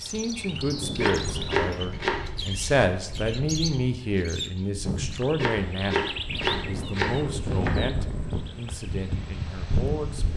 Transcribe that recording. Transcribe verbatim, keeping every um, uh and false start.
Seems in good spirits, however, and says that meeting me here in this extraordinary manner is the most romantic incident in her whole experience.